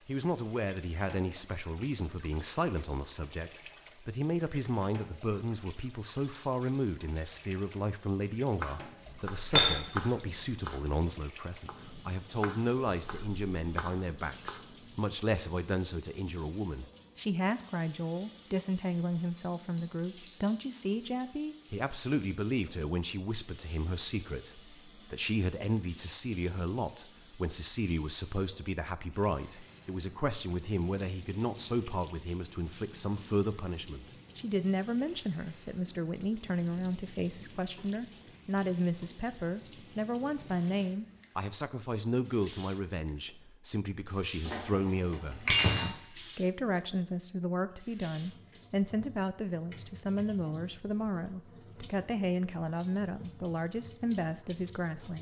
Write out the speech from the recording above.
He was not aware that he had any special reason for being silent on the subject, but he made up his mind that the Burtons were people so far removed in their sphere of life from Lady Ongar that the subject would not be suitable in Onslow Crescent. "I have told no lies to injure men behind their backs. Much less have I done so to injure a woman." "She has," cried Joel, disentangling himself from the group. "Don't you see, Jappy?" He absolutely believed her when she whispered to him her secret, that she had envied Cecilia her lot when Cecilia was supposed to be the happy bride. It was a question with him whether he could not so part with him as to inflict some further punishment. "She didn't ever mention her," said Mr. Whitney, turning around to face his questioner. "Not as Mrs. Pepper, never once by name." "I have sacrificed no girl to my revenge, simply because she has thrown me over." Gave directions as to the work to be done, and sent about the village to summon the mowers for the morrow, to cut the hay in Kelenov Meadow, the largest and best of his grassland.